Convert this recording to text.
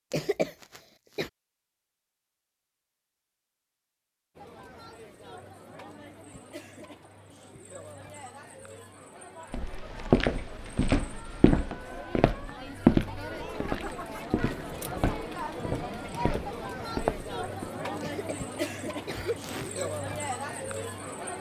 (no speech)